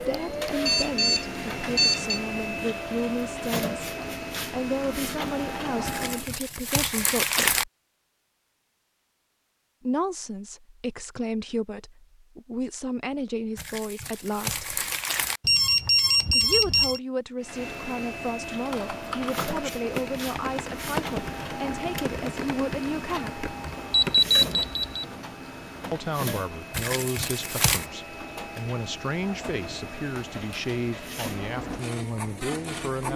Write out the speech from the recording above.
Dead and buried, repeated Sir Norman with gloomy sternness. And there will be somebody else coming to take possession shortly. Nonsense! Exclaimed Hubert, with some energy in his voice at last. If you were told you were to receive Colonel Frost tomorrow, you would probably open your eyes a trifle and take it as you would a new cap. All town barber knows his customers, and when a strange face appears to be shaved on the afternoon when the bulls are in